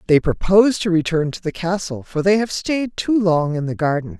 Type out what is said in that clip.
They propose to return to the castle, for they have stayed too long in the garden.